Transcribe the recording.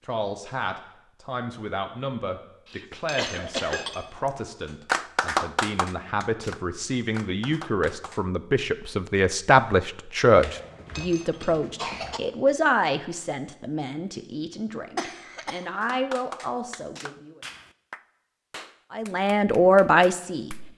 Charles had, times without number, declared himself a Protestant and had been in the habit of receiving the Eucharist from the bishops of the established church. The youth approached. "It was I who sent the men to eat and drink, and I will also give you by land or by sea.